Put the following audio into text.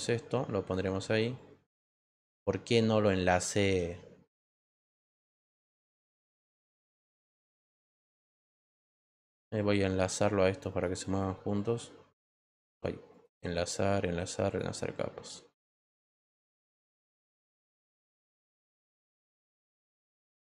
esto, lo pondremos ahí. ¿Por qué no lo enlace? Voy a enlazarlo a estos para que se muevan juntos. Voy a enlazar capas.